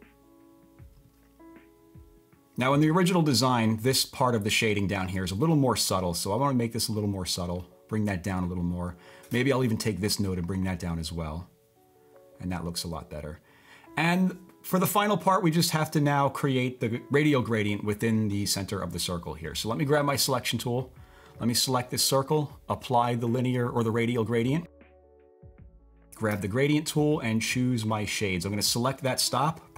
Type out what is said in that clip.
Now in the original design, this part of the shading down here is a little more subtle, so I want to make this a little more subtle, bring that down a little more. Maybe I'll even take this node and bring that down as well. And that looks a lot better. And for the final part, we just have to now create the radial gradient within the center of the circle here. So let me grab my selection tool. Let me select this circle, apply the linear or the radial gradient. Grab the gradient tool and choose my shades. I'm going to select that stop,